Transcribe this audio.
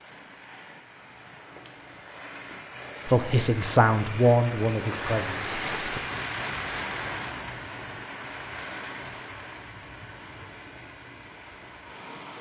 The hissing sound warned one of his presence.